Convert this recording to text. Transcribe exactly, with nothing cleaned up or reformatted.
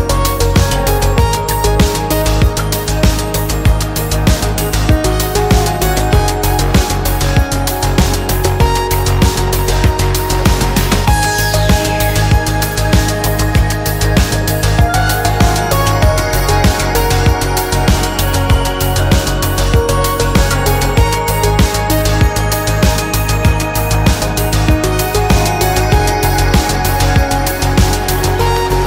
(no speech)